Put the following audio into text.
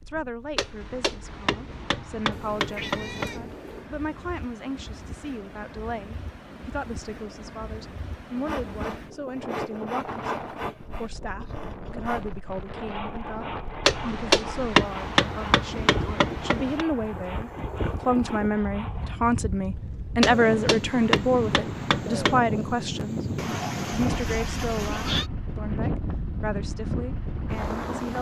It's rather late for a business call, said an apologetic voice outside, but my client was anxious to see you without delay. He thought the stick was his father's, and wondered what so interesting a walk himself. Poor staff could hardly be called a cane, he thought, and because it was so large and oddly shaped, should be hidden away there. It clung to my memory, it haunted me, and ever as it returned it bore with it the disquieting questions. Was Mr. Graves still alive? Thorndyke, rather stiffly, and as he held